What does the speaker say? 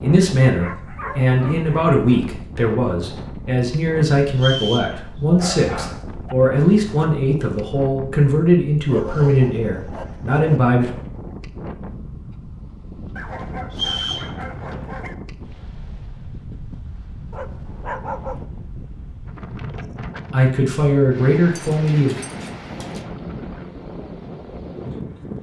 In this manner, and in about a week, there was, as near as I can recollect, 1/6, or at least 1/8 of the whole converted into a permanent air, not imbibed. I could fire a greater quantity of